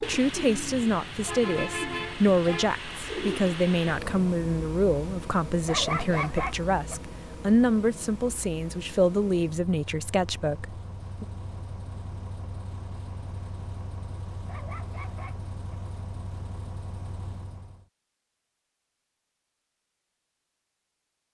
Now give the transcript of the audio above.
True taste is not fastidious, nor rejects, because they may not come within the rule of composition pure and picturesque, unnumbered simple scenes which fill the leaves of nature's sketchbook.